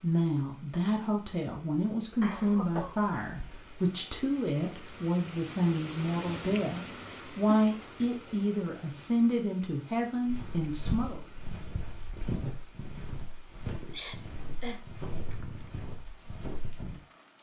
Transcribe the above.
Now, that hotel, when it was consumed by fire, which to it was the same as mortal death, why, it either ascended into heaven in smoke.